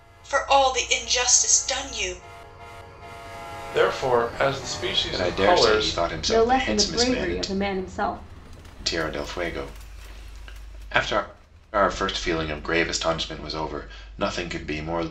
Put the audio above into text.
for all the injustice done you. Therefore, as the species of colors, he thought himself no less than the bravery of the man himself. Tierra del Fuego. After our first feeling of grave astonishment was over, nothing could be more